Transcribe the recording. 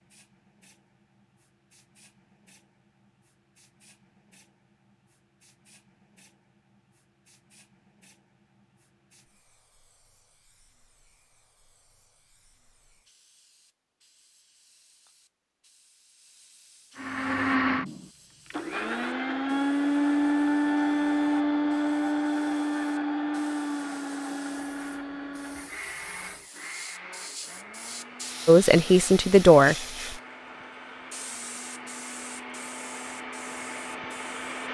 And hastened to the door.